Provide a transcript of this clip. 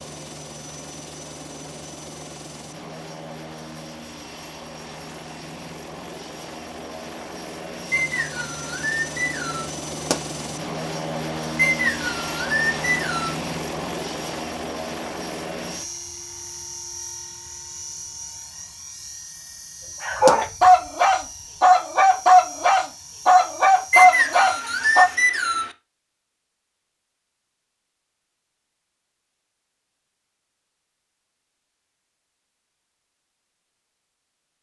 (no speech)